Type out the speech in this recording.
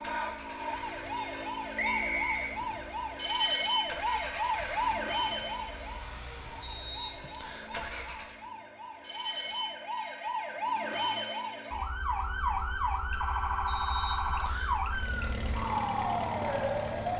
(no speech)